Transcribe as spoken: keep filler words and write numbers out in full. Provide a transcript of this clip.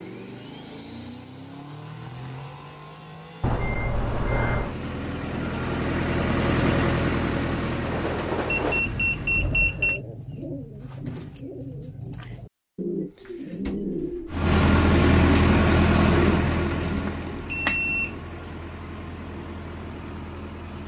(no speech)